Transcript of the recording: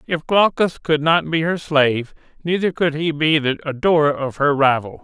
If Glaucus could not be her slave, neither could he be the adorer of her rival.